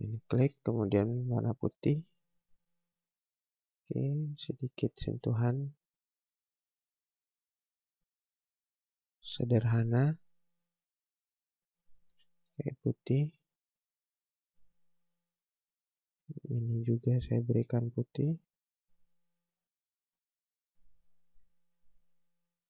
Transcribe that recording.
Ini klik, kemudian warna putih. Oke, sedikit sentuhan sederhana. Oke, putih. Ini juga saya berikan putih.